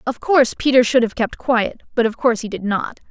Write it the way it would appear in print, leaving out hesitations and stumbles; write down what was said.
Of course, Peter should have kept quiet, but of course he did not.